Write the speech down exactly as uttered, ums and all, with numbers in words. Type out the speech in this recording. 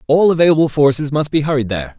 All available forces must be hurried there.